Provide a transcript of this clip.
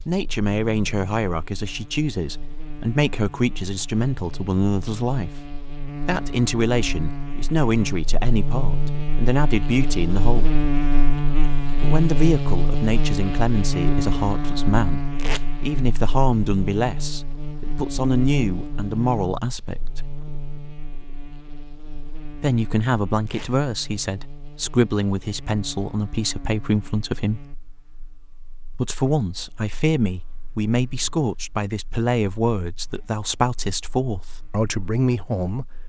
Nature may arrange her hierarchies as she chooses, and make her creatures instrumental to one another's life. That interrelation is no injury to any part, and an added beauty in the whole. But when the vehicle of nature's inclemency is a heartless man, even if the harm done be less, it puts on a new and a moral aspect. "Then you can have a blanket verse," he said, scribbling with his pencil on a piece of paper in front of him. "But for once, I fear me, we may be scorched by this pellee of words that thou spoutest forth." "Or to bring me home